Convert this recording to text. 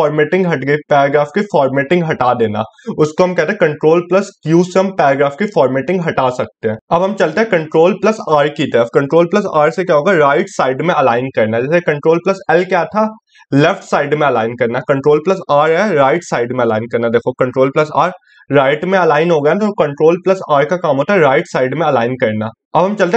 Formatting हट गई, paragraph की फॉर्मेटिंग हटा देना, उसको हम कहते हैं Ctrl+Q से हम पैराग्राफ की फॉर्मेटिंग हटा सकते हैं। अब हम चलते हैं Ctrl+R की तरफ। Ctrl+R से क्या होगा, राइट साइड में अलाइन करना, जैसे Ctrl+L क्या था, लेफ्ट साइड में अलाइन करना, Ctrl+R है राइट साइड में अलाइन करना। देखो Ctrl+R राइट में अलाइन हो गया, तो Ctrl+R का काम होता है राइट साइड में अलाइन करना। अब हम चलते हैं